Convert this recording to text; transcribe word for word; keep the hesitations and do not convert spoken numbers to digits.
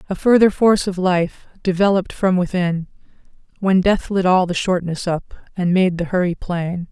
A further force of life developed from within, when death lit all the shortness up, and made the hurry plain.